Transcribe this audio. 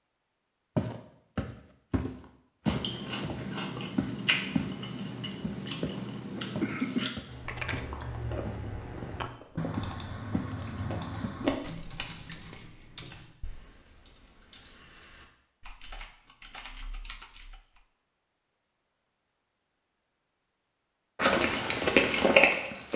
(no speech)